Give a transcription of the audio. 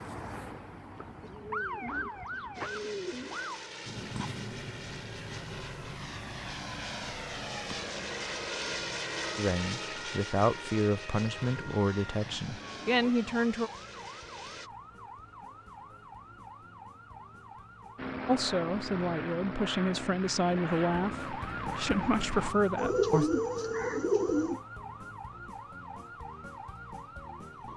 Then, without fear of punishment or detection. Again, he turned to... Also, said Lightroad, pushing his friend aside with a laugh. Should much prefer that.